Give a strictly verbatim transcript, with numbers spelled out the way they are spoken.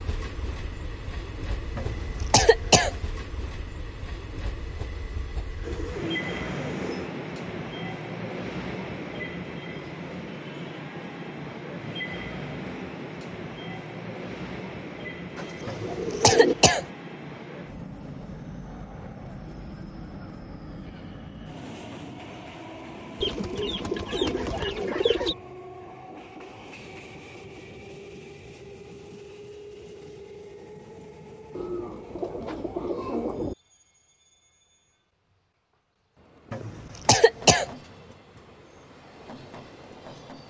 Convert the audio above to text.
(no speech)